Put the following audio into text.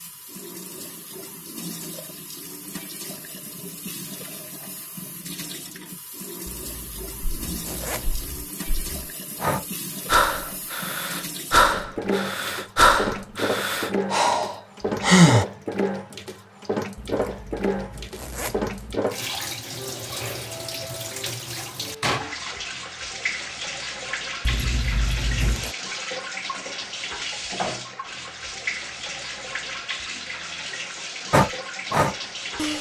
(no speech)